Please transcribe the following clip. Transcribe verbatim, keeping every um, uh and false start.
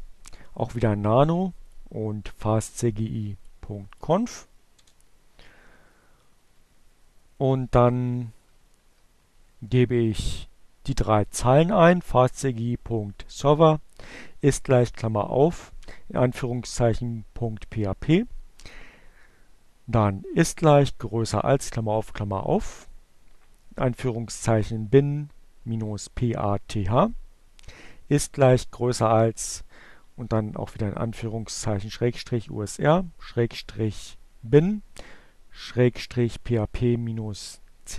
Auch wieder Nano und fastcgi punkt conf. Und dann gebe ich die drei Zeilen ein. fastcgi punkt server ist gleich Klammer auf, in Anführungszeichen .php. Dann ist gleich größer als Klammer auf, Klammer auf, in Anführungszeichen bin minus path, ist gleich größer als und dann auch wieder in Anführungszeichen Schrägstrich usr, Schrägstrich bin, Schrägstrich php minus